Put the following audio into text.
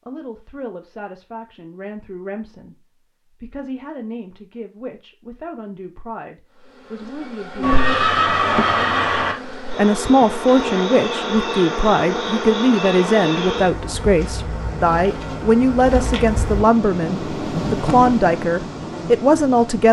A little thrill of satisfaction ran through Remsen, because he had a name to give which, without undue pride, was worthy of being and a small fortune which, with due pride, he could leave at his end without disgrace. When you led us against the lumberman, the Klondiker, it wasn't altogether